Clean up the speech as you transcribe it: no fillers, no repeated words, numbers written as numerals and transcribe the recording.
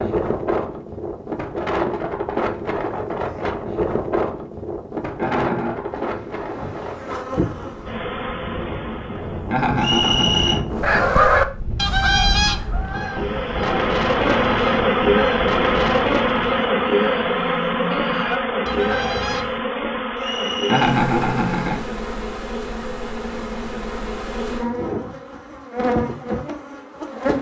(no speech)